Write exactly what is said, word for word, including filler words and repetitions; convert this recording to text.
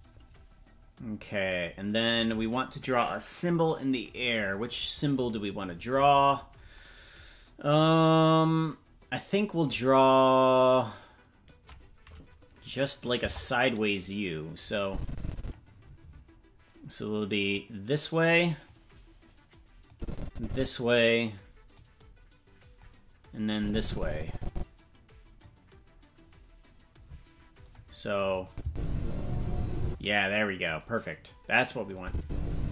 Okay, and then we want to draw a symbol in the air. Which symbol do we want to draw? Um, I think we'll draw just like a sideways U. So, so it'll be this way, this way, and then this way. So, yeah, there we go. Perfect. That's what we want.